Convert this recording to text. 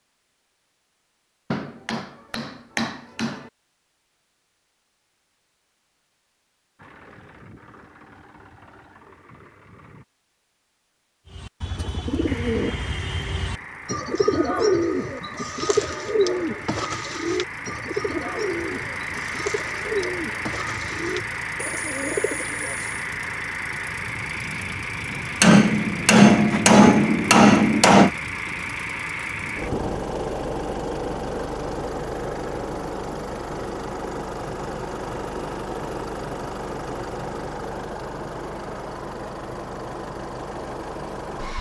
(no speech)